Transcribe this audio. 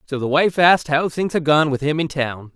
So the wife asked how things had gone with him in town.